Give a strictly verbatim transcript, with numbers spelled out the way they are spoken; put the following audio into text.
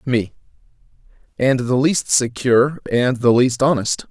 Me. And the least secure and the least honest.